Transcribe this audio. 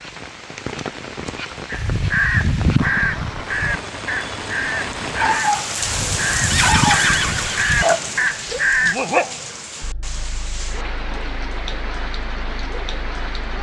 What?